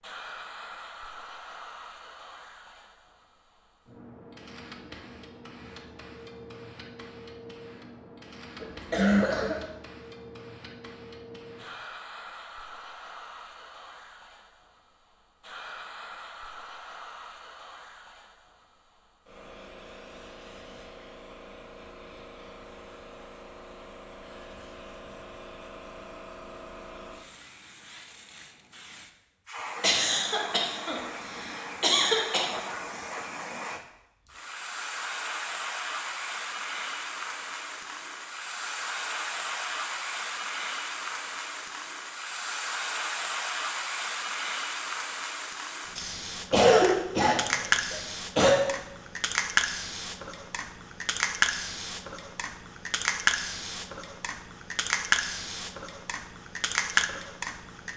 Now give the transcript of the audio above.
(no speech)